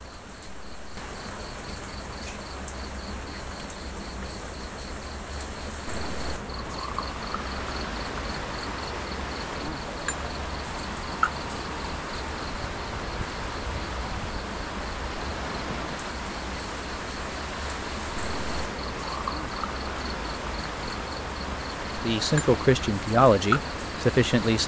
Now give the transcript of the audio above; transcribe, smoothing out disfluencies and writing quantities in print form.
The Central Christian Theology sufficiently